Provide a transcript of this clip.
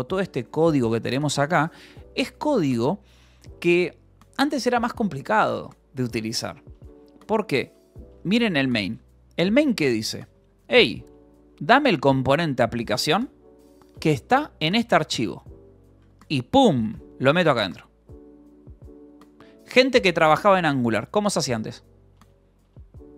todo este código que tenemos acá es código que antes era más complicado de utilizar. ¿Por qué? Miren el main. ¿El main qué dice? Hey, dame el componente aplicación que está en este archivo. Y ¡pum! Lo meto acá adentro. Gente que trabajaba en Angular, ¿cómo se hacía antes?